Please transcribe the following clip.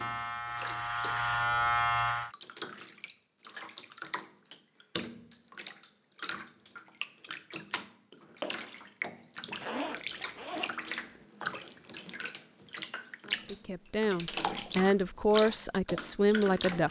Be kept down. And of course, I could swim like a duck.